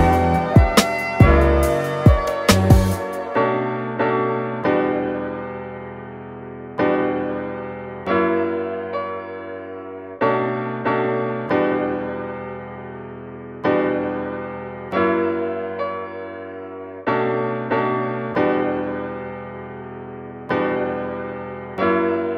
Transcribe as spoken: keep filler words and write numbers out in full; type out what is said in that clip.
(no speech)